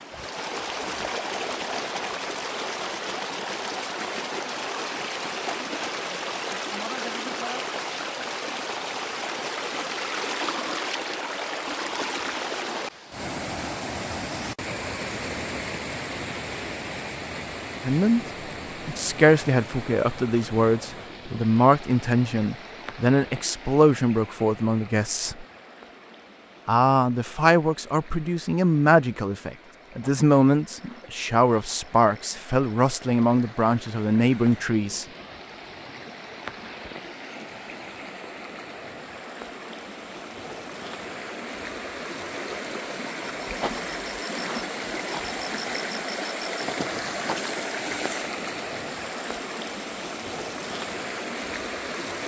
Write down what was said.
Edmund scarcely had Fouquet uttered these words with a marked intention, than an explosion broke forth among the guests. Ah, the fireworks are producing a magical effect. At this moment, a shower of sparks fell rustling among the branches of the neighboring trees.